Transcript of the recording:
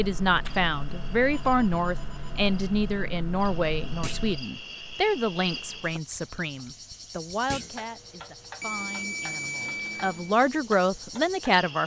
It is not found very far north and neither in Norway nor Sweden. There the lynx reigns supreme. The wildcat is a fine animal, of larger growth than the cat of our